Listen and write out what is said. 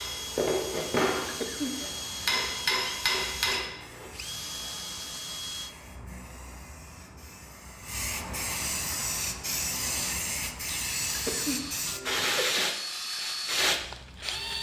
(no speech)